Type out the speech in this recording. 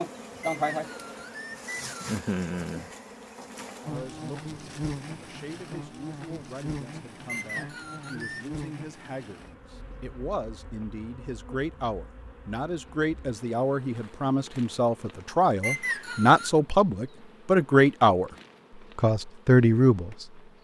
ต้องถอยshade of his usual readiness had come back. He was losing his haggardness. It was, indeed, his great hour. Not as great as the hour he had promised himself at the trial, not so public, but a great hour. Cost 30 rubles.